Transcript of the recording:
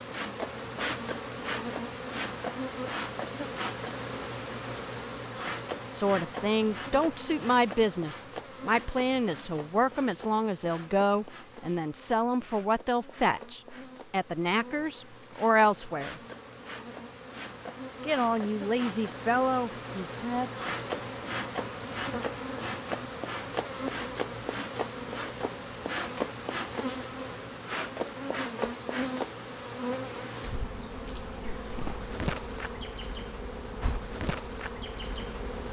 Sort of thing don't suit my business. My plan is to work 'em as long as they'll go, and then sell 'em for what they'll fetch, at the knackers or elsewhere. Get on, you lazy fellow, he said.